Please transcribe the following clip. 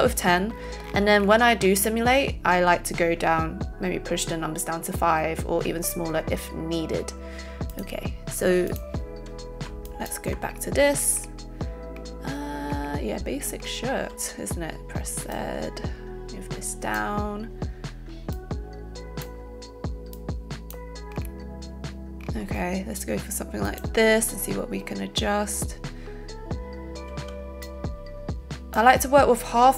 of 10, and then when I do simulate, I like to go down, maybe push the numbers down to 5 or even smaller if needed. Okay, so let's go back to this. Yeah, basic shirt, isn't it? Press Z, move this down. Okay, let's go for something like this and see what we can adjust. I like to work with half